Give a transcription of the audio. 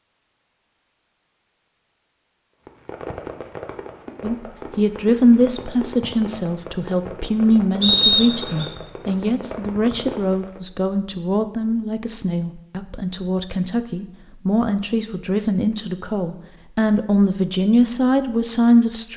He had driven this passage himself to help puny men to reach them, and yet the wretched road was going toward them like a snail. Up and toward Kentucky, more entries were driven into the coal, and on the Virginia side were signs of